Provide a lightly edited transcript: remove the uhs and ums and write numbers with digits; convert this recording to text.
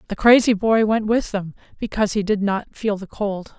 The crazy boy went with them because he did not feel the cold.